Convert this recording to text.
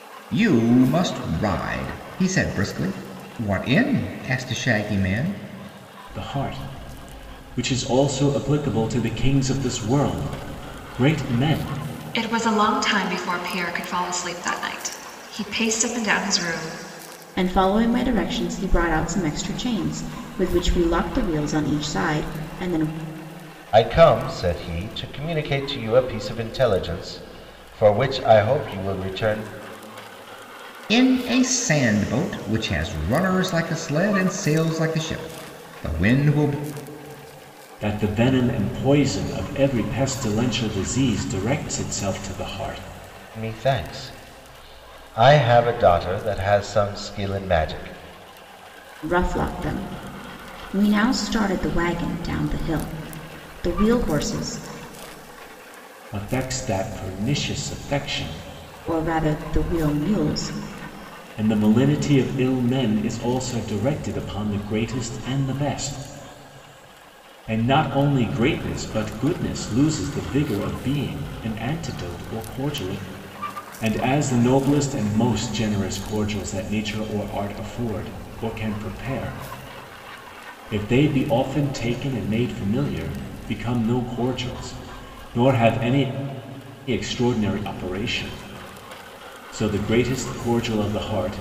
"You must ride," he said briskly. "What in?" asked the Shaggy Man. "The heart, which is also applicable to the kings of this world, great men." It was a long time before Pierre could fall asleep that night. He paced up and down his room. And following my directions, he brought out some extra chains, with which we locked the wheels on each side, and then... "I come," said he, "to communicate to you a piece of intelligence, for which I hope you will return." "In a sand boat, which has runners like a sled and sails like a ship, the wind will..." "That the venom and poison of every pestilential disease directs itself to the heart." "Methinks. I have a daughter that has some skill in magic." Rough-locked them. We now started the wagon down the hill. The wheel horses... "affects that pernicious affection," or rather the wheel mules. "And the malignity of ill men is also directed upon the greatest and the best. And not only greatness, but goodness loses the vigor of being, an antidote or cordial. And as the noblest and most generous cordials that nature or art afford, or can prepare, if they be often taken and made familiar, become no cordials, nor have any extraordinary operation. So the greatest cordial of the heart